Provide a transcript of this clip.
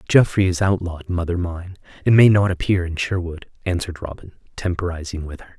"Geoffrey is outlawed, mother mine, and may not appear in Sherwood," answered Robin, temporizing with her.